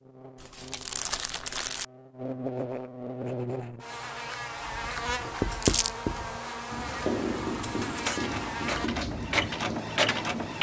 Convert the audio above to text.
(no speech)